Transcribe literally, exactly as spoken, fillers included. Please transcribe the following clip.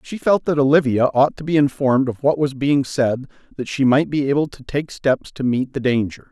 She felt that Olivia ought to be informed of what was being said, that she might be able to take steps to meet the danger.